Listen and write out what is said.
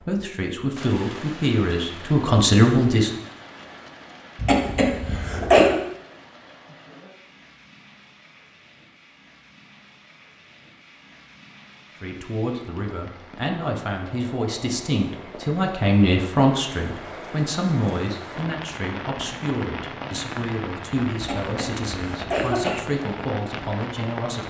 Both streets were filled with hearers to a considerable distance. Towards the river, and I found his voice distinct till I came near Frog Street, when some noise from that street obscured it, disagreeable to his fellow citizens by such frequent calls upon their generosity.